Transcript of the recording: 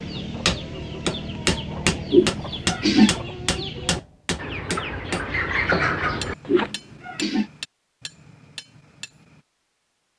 (no speech)